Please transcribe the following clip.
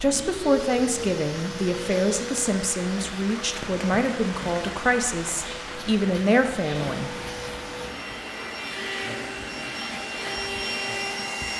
Just before Thanksgiving, the affairs of the Simpsons reached what might have been called a crisis, even in their family.